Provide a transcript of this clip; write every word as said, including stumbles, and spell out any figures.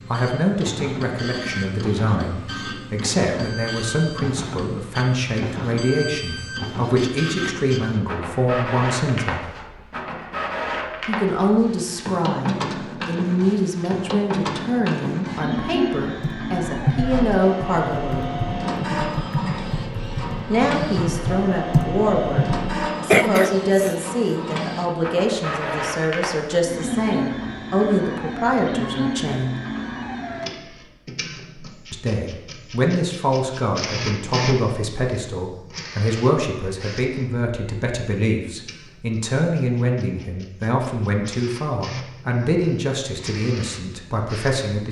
I have no distinct recollection of the design, except that there was some principle of fan-shaped radiation, of which each extreme angle formed one centre. You can only describe that you need as much room to turn in on paper as a P and O cargo load. Now he is thrown up war work. Suppose he doesn't see that the obligations of the service are just the same, only the proprietors are changed. Dead, when this false god had been toppled off his pedestal, and his worshippers had been converted to better beliefs, in turning and rending him they often went too far, and did injustice to the innocent by professing a